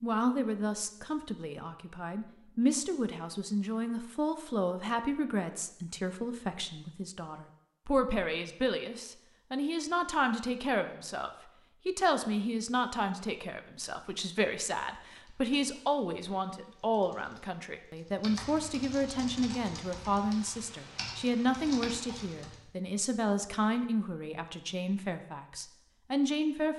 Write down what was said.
While they were thus comfortably occupied, Mr. Woodhouse was enjoying the full flow of happy regrets and tearful affection with his daughter. Poor Perry is bilious, and he has not time to take care of himself. He tells me he has not time to take care of himself, which is very sad, but he is always wanted all around the country. That when forced to give her attention again to her father and sister, she had nothing worse to hear than Isabella's kind inquiry after Jane Fairfax. And Jane Fairfax